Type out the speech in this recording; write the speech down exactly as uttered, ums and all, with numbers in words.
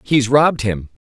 He's robbed him.